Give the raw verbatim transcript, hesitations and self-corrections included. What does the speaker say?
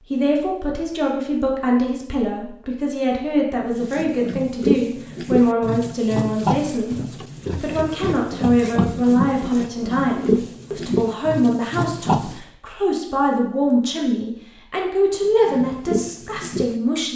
He therefore put his geography book under his pillow, because he had heard that was a very good thing to do when one wants to learn one's lesson. But one cannot, however, rely upon it entirely. Comfortable home on the housetop, close by the warm chimney, and go to live in that disgusting, mushy